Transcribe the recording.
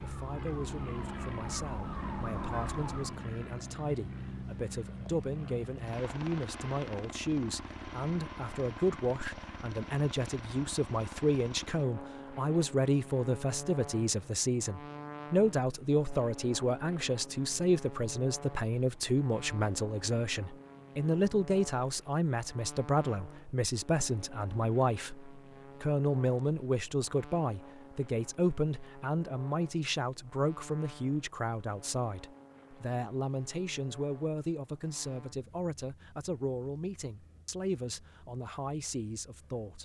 The fibre was removed from my cell. My apartment was clean and tidy. A bit of dubbing gave an air of newness to my old shoes, and after a good wash and an energetic use of my 3-inch comb, I was ready for the festivities of the season. No doubt the authorities were anxious to save the prisoners the pain of too much mental exertion. In the little gatehouse I met Mr. Bradlow, Mrs. Besant and my wife. Colonel Milman wished us goodbye. The gate opened and a mighty shout broke from the huge crowd outside. Their lamentations were worthy of a Conservative orator at a rural meeting, slavers on the high seas of thought.